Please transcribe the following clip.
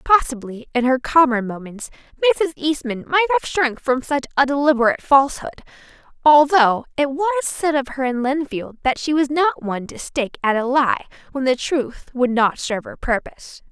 Possibly, in her calmer moments, Mrs. Eastman might have shrunk from such a deliberate falsehood, although it was said of her in Lynnfield that she was not one to stick at a lie when the truth would not serve her purpose.